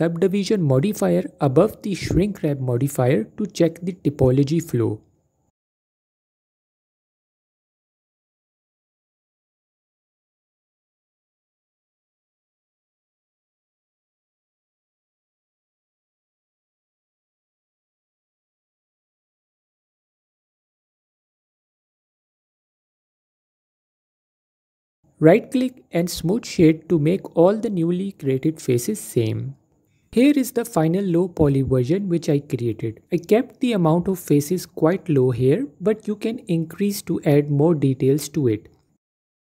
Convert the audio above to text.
subdivision modifier above the shrink wrap modifier to check the topology flow. Right-click and smooth shade to make all the newly created faces same. Here is the final low poly version which I created. I kept the amount of faces quite low here, but you can increase to add more details to it.